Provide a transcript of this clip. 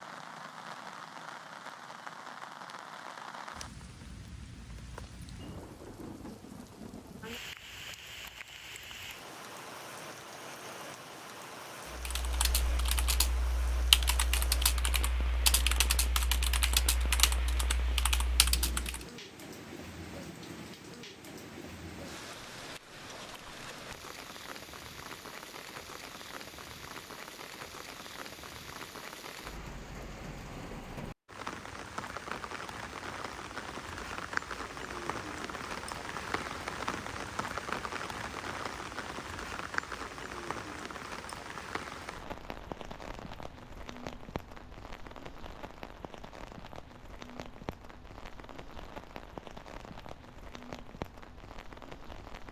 (no speech)